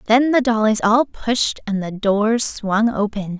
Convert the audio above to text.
Then the dollies all pushed and the doors swung open.